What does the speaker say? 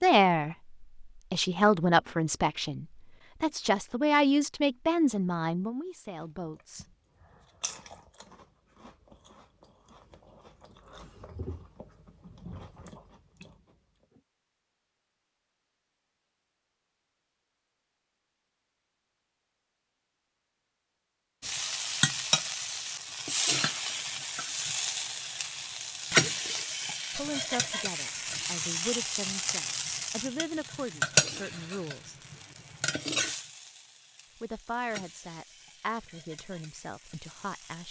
There," as she held one up for inspection. "That's just the way I used to make bends in mine when we sailed boats." Pulling stuff together, as we would have said himself, and to live in accordance with certain rules. Where the fire had sat after he had turned himself into hot ashes.